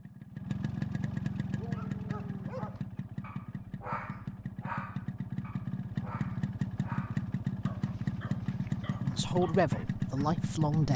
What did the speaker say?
Hold revel the lifelong day.